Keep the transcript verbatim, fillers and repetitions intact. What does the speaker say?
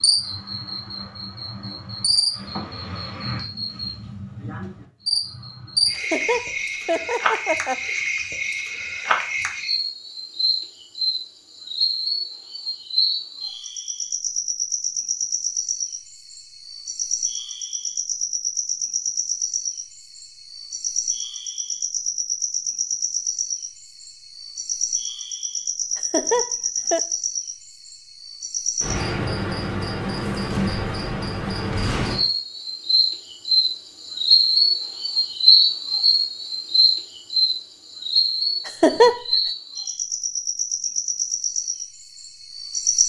(no speech)